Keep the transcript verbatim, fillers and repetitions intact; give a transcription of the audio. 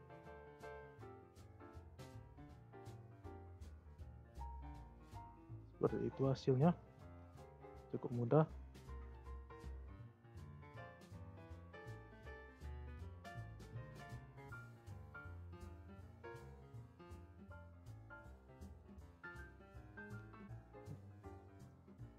Seperti itu hasilnya, cukup mudah.